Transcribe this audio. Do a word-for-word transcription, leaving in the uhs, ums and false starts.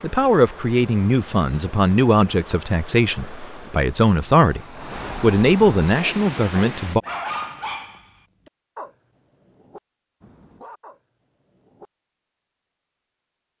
the power of creating new funds upon new objects of taxation by its own authority would enable the national government to borrow.